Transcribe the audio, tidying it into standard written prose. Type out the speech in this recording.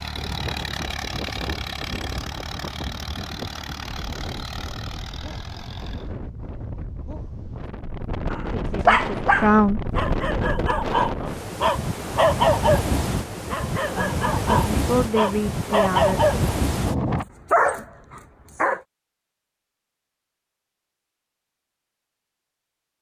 Ground. Before they reach the other.